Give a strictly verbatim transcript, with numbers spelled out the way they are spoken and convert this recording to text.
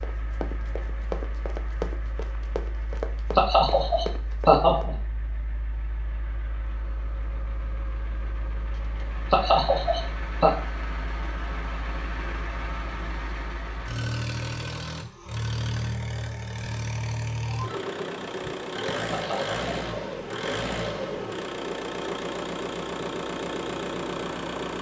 (no speech)